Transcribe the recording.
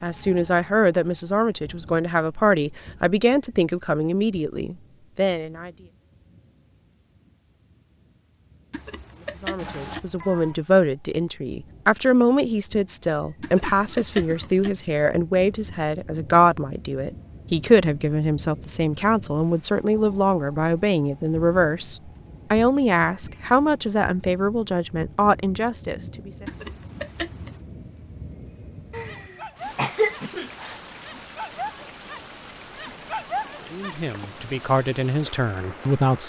As soon as I heard that Mrs. Armitage was going to have a party, I began to think of coming immediately. Then an idea. Mrs. Armitage was a woman devoted to intrigue. After a moment he stood still and passed his fingers through his hair and waved his head as a god might do it. He could have given himself the same counsel and would certainly live longer by obeying it than the reverse. I only ask, how much of that unfavorable judgment ought in justice to be said? Him to be carded in his turn without